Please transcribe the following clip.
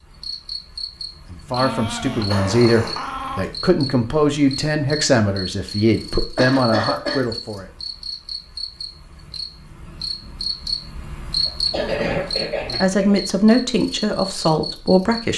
And far from stupid ones either, that couldn't compose you 10 hexameters if you'd put them on a hot griddle for it. As admits of no tincture of salt or brackish.